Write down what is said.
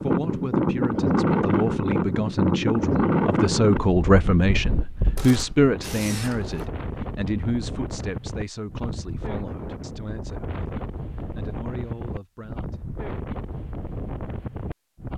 For what were the Puritans but the lawfully begotten children of the so-called Reformation, whose spirit they inherited, and in whose footsteps they so closely followed? To answer, and an aureole of brown